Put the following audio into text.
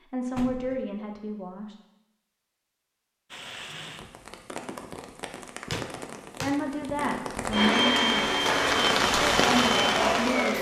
and some were dirty and had to be washed. Emma, do that.